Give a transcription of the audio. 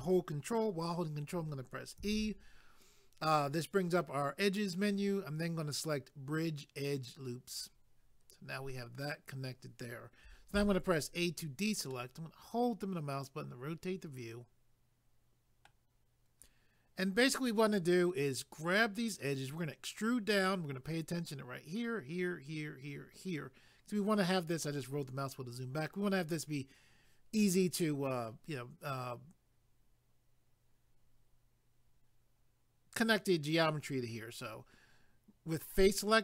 hold control. While holding control, I'm going to press E. This brings up our edges menu. I'm then going to select bridge edge loops. So now we have that connected there. So now I'm going to press A to deselect. I'm going to hold them in the mouse button to rotate the view. And basically what I'm going to do is grab these edges. We're going to extrude down. We're going to pay attention to right here, here, here, here, here. So we want to have this, I just rolled the mouse wheel to zoom back. We want to have this be easy to, connected geometry to here. So with face select,